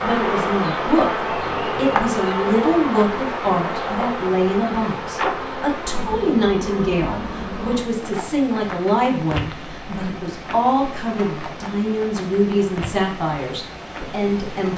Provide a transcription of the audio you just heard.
but it was not a book. It was a little work of art that lay in a box, a toy nightingale, which was to sing like a live one, but it was all covered with diamonds, rubies, and sapphires, and